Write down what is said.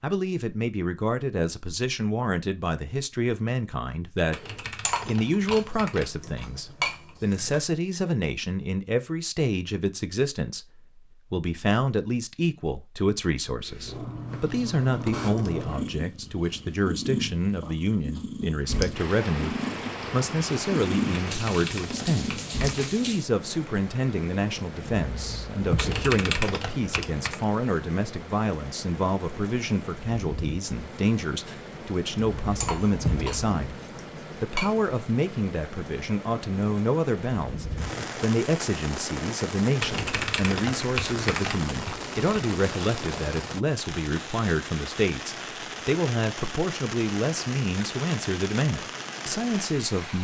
I believe it may be regarded as a position warranted by the history of mankind that, in the usual progress of things, the necessities of a nation in every stage of its existence will be found at least equal to its resources. But these are not the only objects to which the jurisdiction of the Union, in respect to revenue, must necessarily be empowered to extend. As the duties of superintending the national defense and of securing the public peace against foreign or domestic violence involve a provision for casualties and dangers to which no possible limits can be assigned, the power of making that provision ought to know no other bounds than the exigencies of the nation and the resources of the community. It ought to be recollected that if less will be required from the states, they will have proportionably less means to answer the demand. Sciences of